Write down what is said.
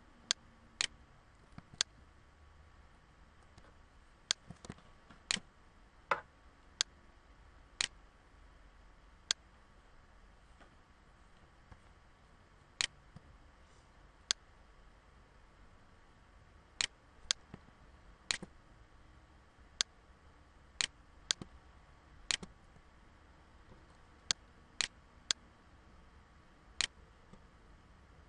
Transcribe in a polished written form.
(no speech)